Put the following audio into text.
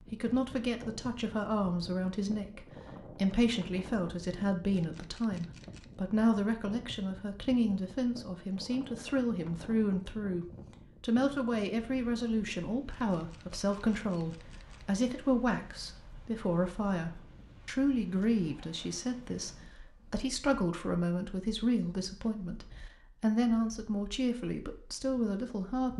He could not forget the touch of her arms around his neck, impatiently felt as it had been at the time, but now the recollection of her clinging defence of him seemed to thrill him through and through, to melt away every resolution, all power of self-control, as if it were wax before a fire. Truly grieved as she said this, that he struggled for a moment with his real disappointment, and then answered more cheerfully, but still with a little hardness,